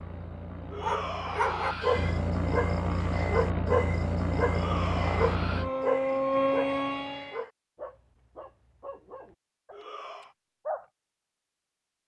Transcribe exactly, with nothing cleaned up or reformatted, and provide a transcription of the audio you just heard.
(no speech)